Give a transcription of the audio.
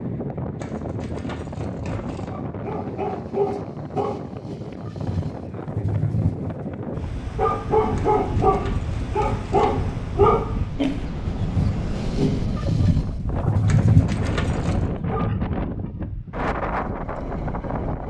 (no speech)